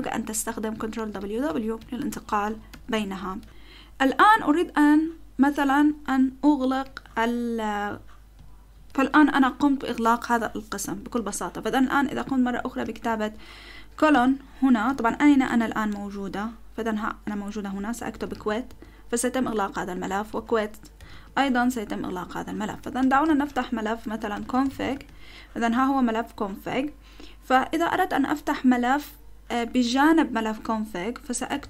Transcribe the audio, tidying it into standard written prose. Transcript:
أن تستخدم Ctrl WW للانتقال بينها. الآن أريد مثلا أن أغلق فالآن أنا قمت بإغلاق هذا القسم بكل بساطة. فإذا الآن إذا قمت مرة أخرى بكتابة كولون هنا، طبعا أنا الآن موجودة، فإذا أنا موجودة هنا، سأكتب كويت فسيتم إغلاق هذا الملف، وكويت أيضا سيتم إغلاق هذا الملف. فإذا دعونا نفتح ملف مثلا config. إذا ها هو ملف config. فإذا أردت أن أفتح ملف بجانب ملف config فسأكتب